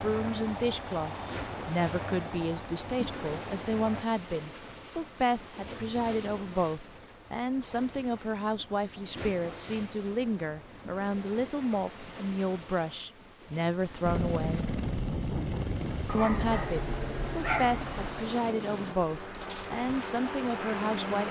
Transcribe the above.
brooms and dishcloths never could be as distasteful as they once had been, for Beth had presided over both, and something of her housewifely spirit seemed to linger around the little mop and the old brush, never thrown away.